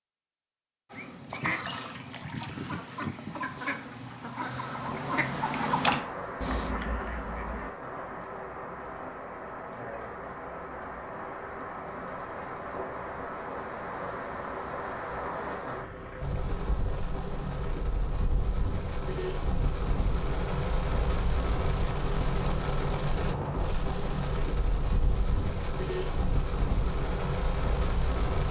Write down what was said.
(no speech)